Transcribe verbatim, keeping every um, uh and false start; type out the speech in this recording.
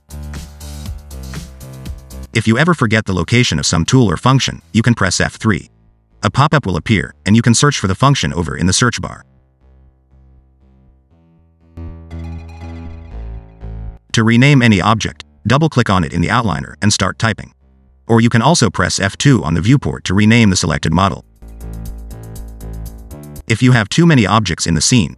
If you ever forget the location of some tool or function, you can press F three. A pop-up will appear, and you can search for the function over in the search bar. To rename any object, double-click on it in the outliner and start typing. Or you can also press F two on the viewport to rename the selected model. If you have too many objects in the scene,